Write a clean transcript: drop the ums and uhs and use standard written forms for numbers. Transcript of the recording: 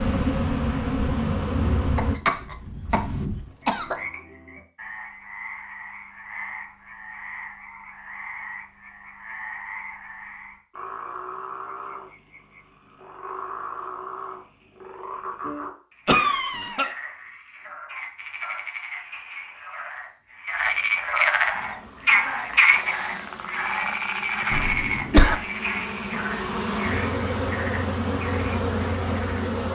(no speech)